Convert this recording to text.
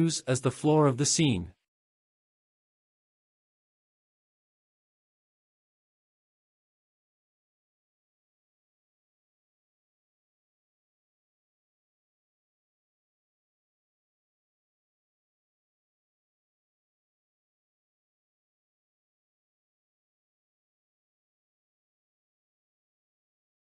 use as the floor of the scene.